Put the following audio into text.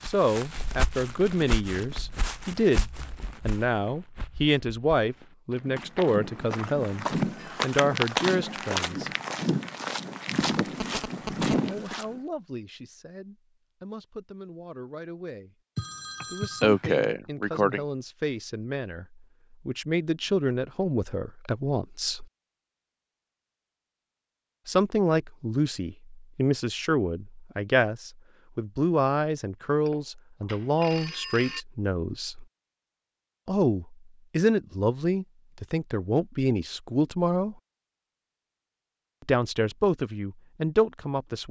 So, after a good many years, he did, and now he and his wife live next door to Cousin Helen, and are her dearest friends. "Oh, how lovely," she said. "I must put them in water right away." There was something in Cousin Helen's face and manner which made the children at home with her at once. Something like Lucy in Mrs. Sherwood, I guess, with blue eyes and curls and a long, straight nose. "Oh, isn't it lovely to think there won't be any school tomorrow? Downstairs, both of you, and don't come up this